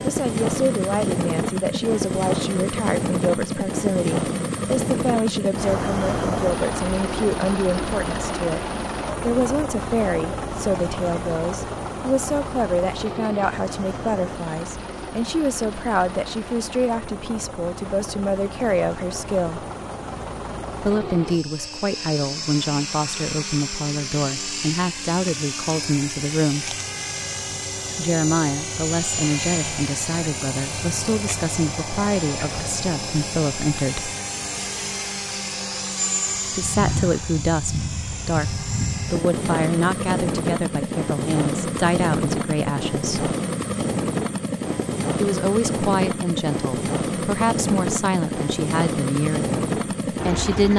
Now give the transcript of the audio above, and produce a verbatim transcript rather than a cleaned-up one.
This idea so delighted Nancy that she was obliged to retire from Gilbert's proximity, lest the family should observe her mirth of Gilbert's and impute undue importance to it. There was once a fairy, so the tale goes, who was so clever that she found out how to make butterflies, and she was so proud that she flew straight off to Peacepool to boast to Mother Carey of her skill. Philip indeed was quite idle when John Foster opened the parlor door, and half-doubtedly called him into the room. Jeremiah, the less energetic and decided brother, was still discussing the propriety of the step when Philip entered. He sat till it grew dusk, dark. The wood fire, not gathered together by careful hands, died out into gray ashes. He was always quiet and gentle, perhaps more silent than she had been a year ago, and she did not